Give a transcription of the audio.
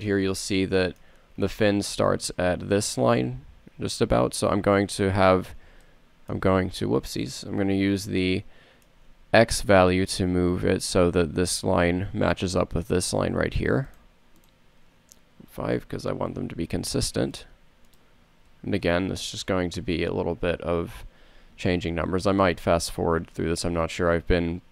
here you'll see that the fin starts at this line just about. So I'm going to use the X value to move it so that this line matches up with this line right here. 5, because I want them to be consistent. And again, this is just going to be a little bit of changing numbers. I might fast forward through this, I'm not sure. I've been